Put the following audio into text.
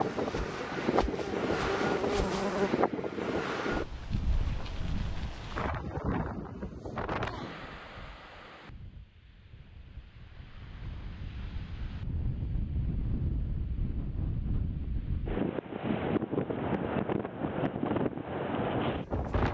(no speech)